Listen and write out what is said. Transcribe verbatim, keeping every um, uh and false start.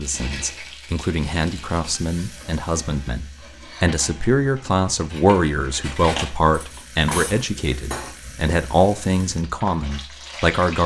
citizens, including handicraftsmen and husbandmen, and a superior class of warriors who dwelt apart and were educated, and had all things in common, like our